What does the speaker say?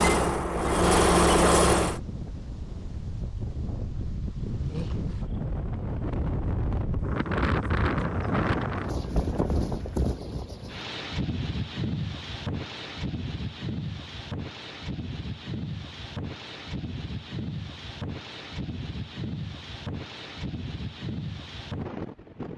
(no speech)